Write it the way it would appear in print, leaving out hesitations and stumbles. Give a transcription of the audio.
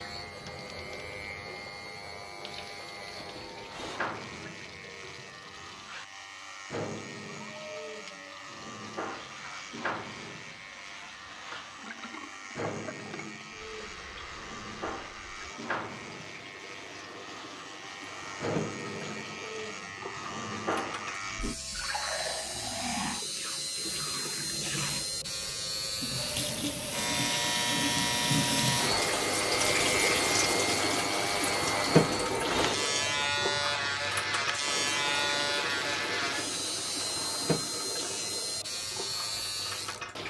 (no speech)